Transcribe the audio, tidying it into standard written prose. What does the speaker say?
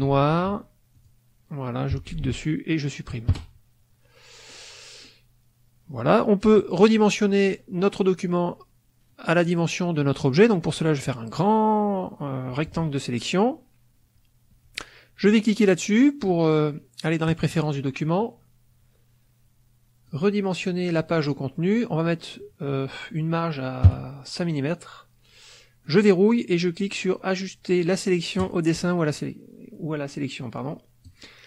noir. Voilà, je clique dessus et je supprime. Voilà, on peut redimensionner notre document à la dimension de notre objet. Donc pour cela, je vais faire un grand rectangle de sélection. Je vais cliquer là-dessus pour aller dans les préférences du document. Redimensionner la page au contenu. On va mettre une marge à 5 mm. Je verrouille et je clique sur ajuster la sélection au dessin ou à la sélection, pardon.